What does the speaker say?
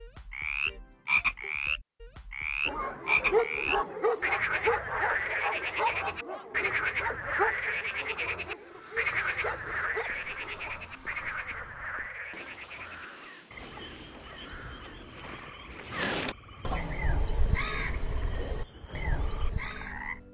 (no speech)